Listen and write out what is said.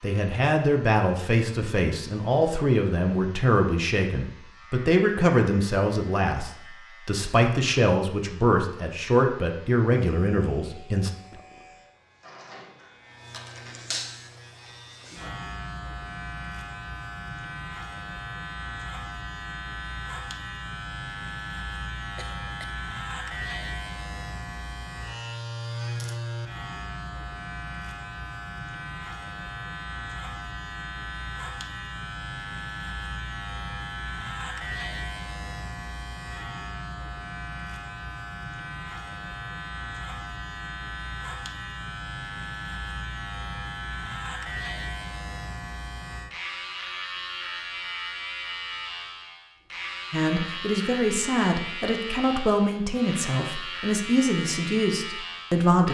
They had had their battle face to face, and all three of them were terribly shaken. But they recovered themselves at last, despite the shells which burst at short but irregular intervals. And it is very sad that it cannot well maintain itself and is easily seduced. The advantage